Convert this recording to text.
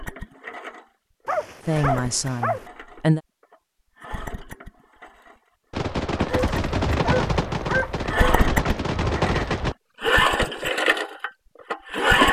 Thang, my son. And